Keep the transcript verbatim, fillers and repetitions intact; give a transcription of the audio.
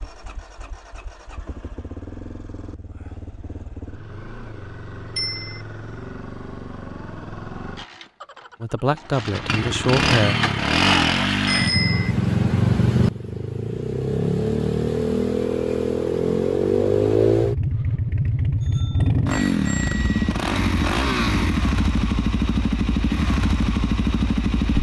With the black doublet and the short hair.